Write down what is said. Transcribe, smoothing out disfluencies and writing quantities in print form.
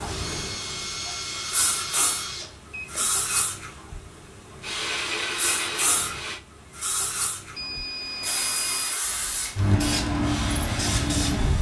(no speech)